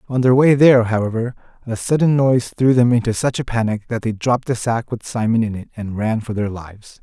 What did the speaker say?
On their way there, however, a sudden noise threw them into such a panic that they dropped the sack with Simon in it and ran for their lives.